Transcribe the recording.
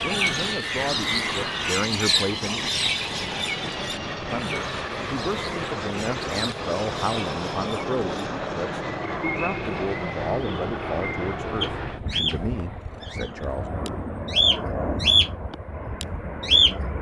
When the frog eats what's bearing her plaything? Thunder. He burst into the nest and fell howling upon the crows, but he dropped the golden ball and let it fall towards earth. And to me, said Charles.